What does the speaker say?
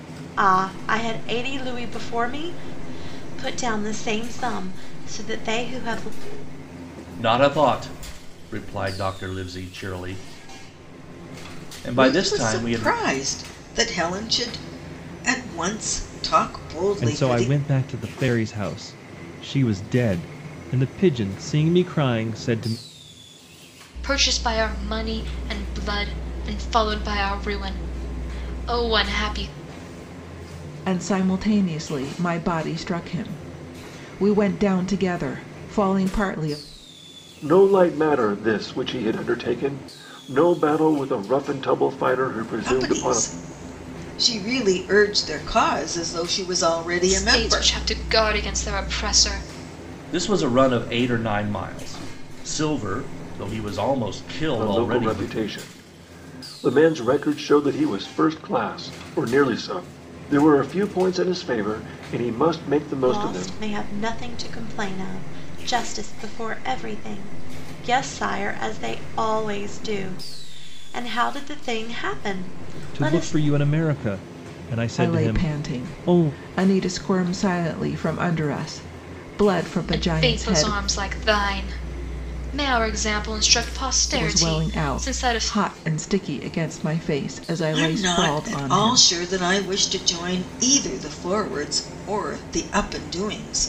Ah, I had 80 louis before me. Put down the same sum, so that they who have... Not a thought, replied Dr. Livesey cheerily. And by this time we had... surprised that Helen should at once talk boldly. And so I went back to the fairy's house. She was dead, and the pigeon, seeing me crying, said to me, purchased by our money and blood, and followed by our ruin. Oh, unhappy. And simultaneously my body struck him. We went down together, falling partly. No light matter this which he had undertaken. No battle with a rough-and-tumble fighter who presumed upon a... She really urged their cause as though she was already a member. States which have to guard against their oppressor. This was a run of 8 or 9 miles. Silver, though he was almost killed already... local reputation. The man's record showed that he was first class, or nearly so. There were a few points in his favor, and he must make the most of them. May have nothing to complain of. Justice before everything. Yes, sire, as they always do. And how did the thing happen? To look for you in America. And I said to him, panting. Oh. Anita squirmed silently from under us. Blood from the giant's head. Faithless arms like thine. May our example instruct posterity. Was welling out, since that is hot and sticky against my face as I lay sprawled on him. I'm not at all sure that I wish to join either the forwards or the up-and-doings.